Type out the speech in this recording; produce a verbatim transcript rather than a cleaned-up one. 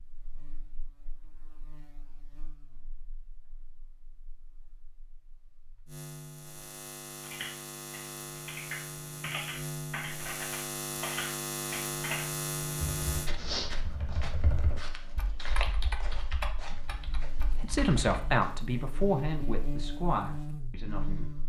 Set himself out to be beforehand with the squire to Nottingham.